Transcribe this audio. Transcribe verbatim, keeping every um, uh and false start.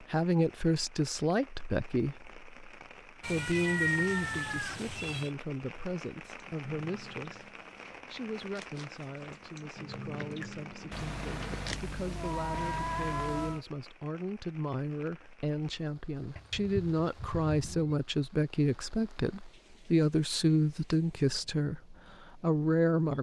having at first disliked Becky for being the means of dismissing him from the presence of her mistress, she was reconciled to Missus Crawley subsequently, because the latter became William's most ardent admirer and champion. She did not cry so much as Becky expected. The other soothed and kissed her, a rare mark